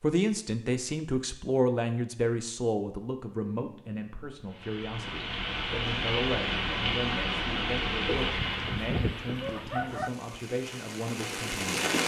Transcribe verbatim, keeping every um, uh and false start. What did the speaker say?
For the instant, they seemed to explore Lanyard's very soul with a look of remote and impersonal curiosity. Then he fell away, and when next he began to look, the man had turned to attend to some observation of one of his companions.